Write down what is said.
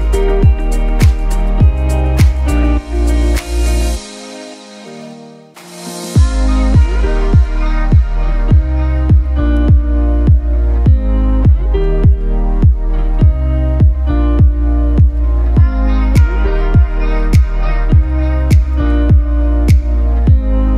(no speech)